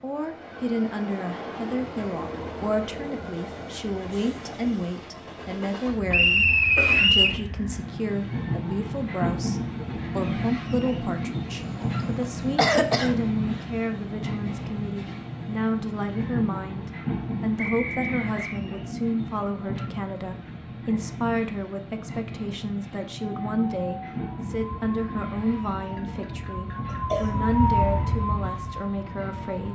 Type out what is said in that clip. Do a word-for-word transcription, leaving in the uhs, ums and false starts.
or hidden under a heather hillock or a turnip leaf, she will wait and wait, and never weary, until he can secure a beautiful grouse or plump little partridge. But the sweet freedom in the care of the Vigilance Committee now delighted her mind, and the hope that her husband would soon follow her to Canada inspired her with expectations that she would one day sit under her own vine and fig tree, where none dared to molest or make her afraid.